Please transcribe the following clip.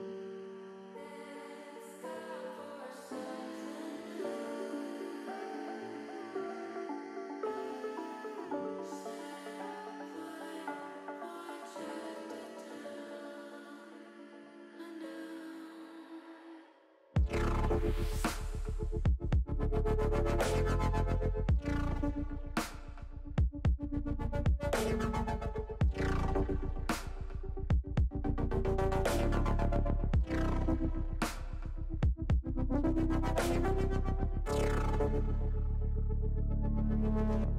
(no speech)